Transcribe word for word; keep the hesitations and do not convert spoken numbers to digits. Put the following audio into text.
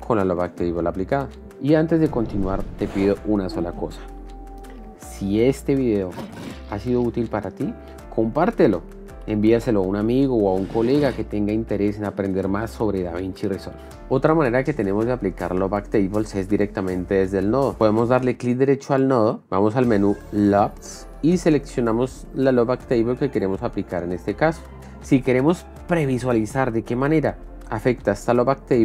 con la lactobacteribol aplicada. Y antes de continuar te pido una sola cosa. Si este video ha sido útil para ti, compártelo, envíaselo a un amigo o a un colega que tenga interés en aprender más sobre DaVinci Resolve. Otra manera que tenemos de aplicar Love Actables es directamente desde el nodo. Podemos darle clic derecho al nodo, vamos al menú Loves y seleccionamos la Love Actable que queremos aplicar en este caso. Si queremos previsualizar de qué manera afecta esta Love Actable,